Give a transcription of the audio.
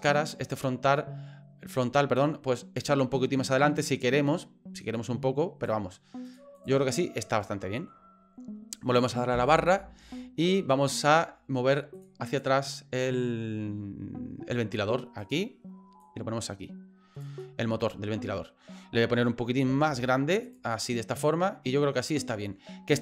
caras, este frontal, pues echarlo un poquitín más adelante si queremos un poco, pero vamos, yo creo que sí, está bastante bien. Volvemos a darle a la barra y vamos a mover hacia atrás el ventilador aquí y lo ponemos aquí, el motor del ventilador. Le voy a poner un poquitín más grande, así de esta forma, y yo creo que así está bien.